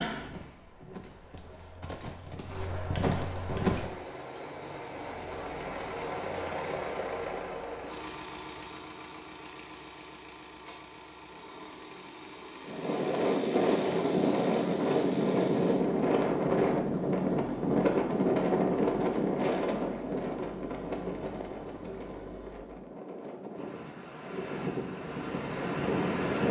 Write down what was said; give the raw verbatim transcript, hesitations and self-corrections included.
(no speech)